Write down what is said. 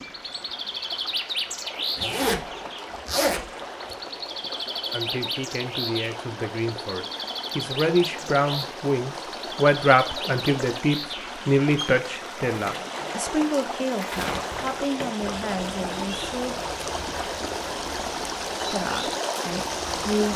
until he came to the edge of the green forest. His reddish-brown wings were wrapped until the tips nearly touched the land. A sprinkle of hail fell, popping on their heads, and they stood and knew